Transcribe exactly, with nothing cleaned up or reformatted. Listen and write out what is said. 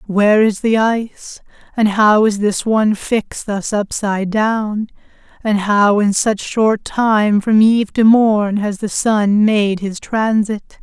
Where is the ice? And how is this one fixed thus upside down? And how in such short time from eve to morn has the sun made his transit?